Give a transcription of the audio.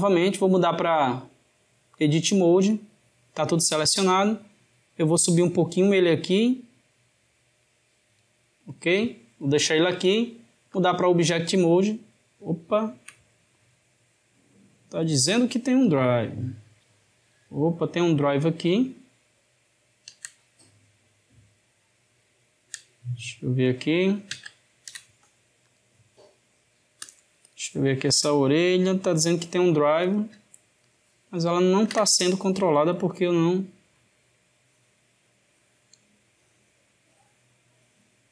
Novamente, vou mudar para Edit Mode. Está tudo selecionado. Eu vou subir um pouquinho ele aqui. Ok? Vou deixar ele aqui. Mudar para Object Mode. Opa! Está dizendo que tem um drive. Opa, tem um drive aqui. Deixa eu ver aqui. Deixa eu ver aqui essa orelha. Está dizendo que tem um drive. Mas ela não está sendo controlada porque eu não...